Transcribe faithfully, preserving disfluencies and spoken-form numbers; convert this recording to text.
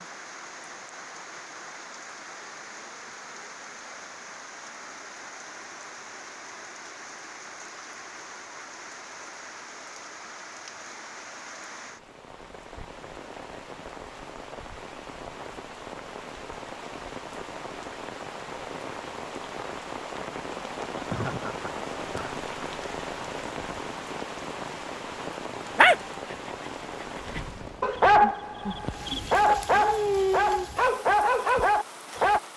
(no speech)